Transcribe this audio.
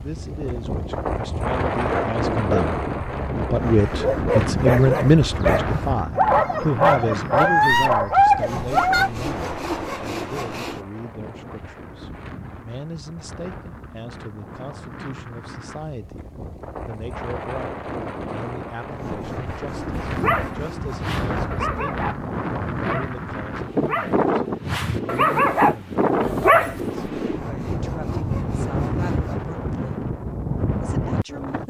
This it is which Christianity has condemned, but which its ignorant ministers defy, who have as little desire to study nature and man as will to read their scriptures. Man is mistaken as to the constitution of society, the nature of right, and the application of justice, just as he is mistaken regarding the cause of universe. Interrupting me and sounding rather abruptly. Is it at your mother?